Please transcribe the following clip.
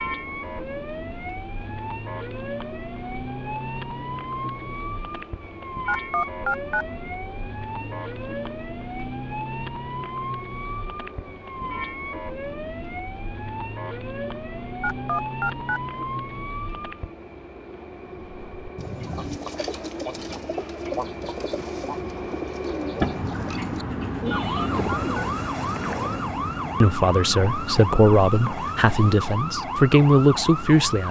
"No, father, sir," said poor Robin, half in defence, for Game will looked so fiercely at